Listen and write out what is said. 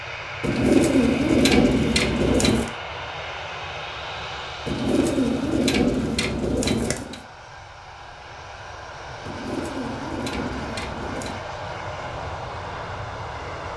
(no speech)